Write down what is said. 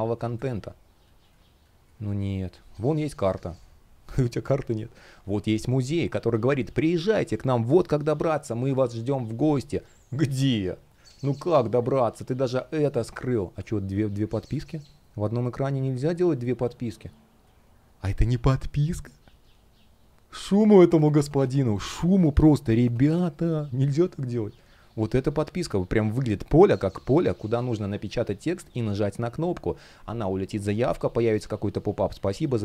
Мало контента. Ну нет. Вон есть карта. У тебя карты нет. Вот есть музей, который говорит: приезжайте к нам, вот как добраться, мы вас ждем в гости. Где? Ну как добраться? Ты даже это скрыл. А что, две подписки? В одном экране нельзя делать 2 подписки. А это не подписка? Шуму этому господину. Шуму просто. Ребята, нельзя так делать. Вот эта подписка. Прям выглядит поле как поле, куда нужно напечатать текст и нажать на кнопку. Она улетит заявка, появится какой-то поп-ап. Спасибо за